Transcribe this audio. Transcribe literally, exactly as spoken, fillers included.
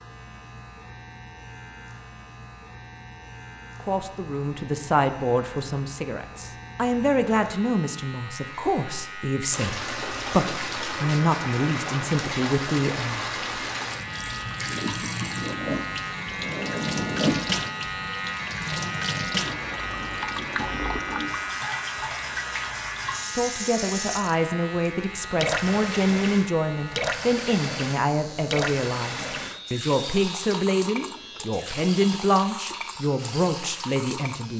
Crossed the room to the sideboard for some cigarettes. I am very glad to know, Mister Moss, of course, Eve said. But I am not in the least in sympathy with the... Uh... Stole together with her eyes in a way that expressed more genuine enjoyment than anything I have ever realized. Is your pig, Sir Blaydon? Your pendant, Blanche? Your brooch, Lady Enterdean?